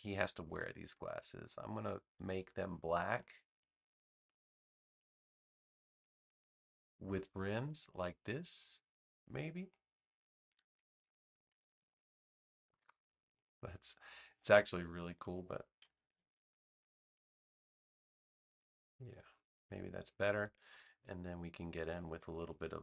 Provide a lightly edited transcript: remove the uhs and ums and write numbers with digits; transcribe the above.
he has to wear these glasses. I'm going to make them black with rims like this, maybe. It's actually really cool, but yeah, maybe that's better. And then we can get in with a little bit of